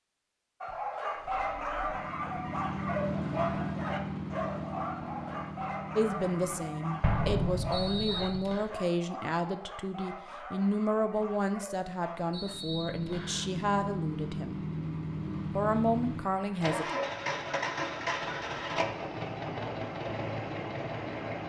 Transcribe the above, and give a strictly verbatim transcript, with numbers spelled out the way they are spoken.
It's been the same. It was only one more occasion added to the innumerable ones that had gone before in which she had eluded him. For a moment Carling hesitated.